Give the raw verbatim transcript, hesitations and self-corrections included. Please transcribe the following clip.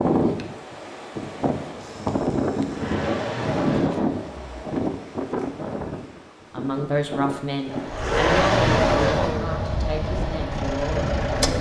Among those rough men,